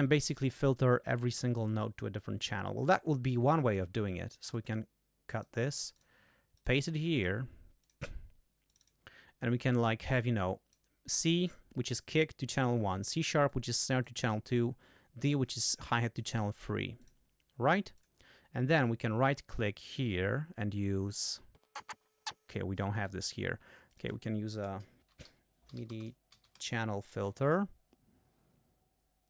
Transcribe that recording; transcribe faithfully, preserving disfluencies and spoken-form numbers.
and basically filter every single node to a different channel. Well, that would be one way of doing it. So we can cut this, paste it here, and we can like have, you know, C, which is kick to channel one, C sharp, which is snare to channel two, D, which is hi-hat to channel three, right? And then we can right click here and use, okay, we don't have this here. Okay, we can use a MIDI channel filter.